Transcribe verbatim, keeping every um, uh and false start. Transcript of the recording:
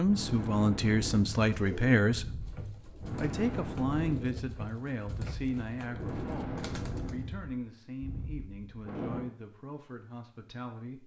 who volunteers some slight repairs. I take a flying visit by rail to see Niagara Falls, returning the same evening to enjoy the Proford hospitality